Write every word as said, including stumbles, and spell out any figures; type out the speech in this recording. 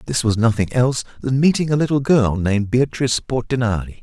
This was nothing else than meeting a little girl named Beatrice Portinari.